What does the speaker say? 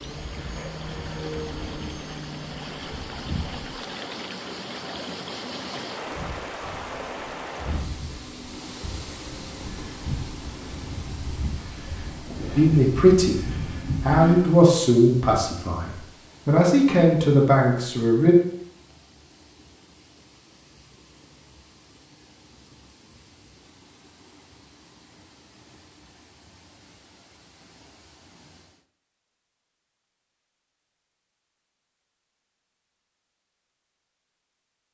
Really pretty, and was soon pacified. But as he came to the banks of a river,